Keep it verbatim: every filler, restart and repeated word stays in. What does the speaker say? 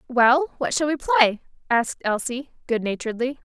"Well, what shall we play?" asked Elsie, good-naturedly.